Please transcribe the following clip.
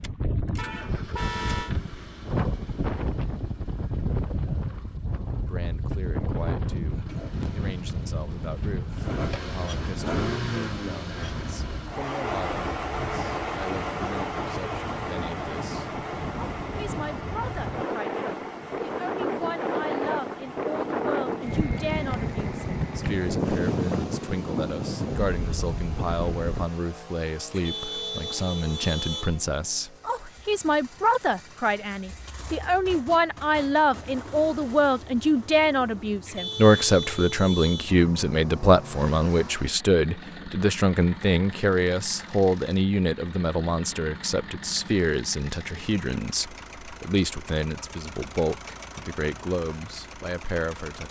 Grand, clear, and quiet, too. They ranged themselves about Ruth. The Holland kissed her with brown hands. 21 odd minutes. I left no perception of any of this. He's my brother, cried Ruth. The only one I love in all the world, and you dare not abuse him. Spheres of parabens twinkled at us, guarding the silken pile whereupon Ruth lay asleep, like some enchanted princess. Oh, he's my brother, cried Annie. The only one I love in all the world, and you dare not abuse him. Nor except for the trembling cubes that made the platform on which we stood, did this shrunken thing carry us hold any unit of the metal monster except its spheres and tetrahedrons, at least within its visible bulk, the great globes, by a pair of her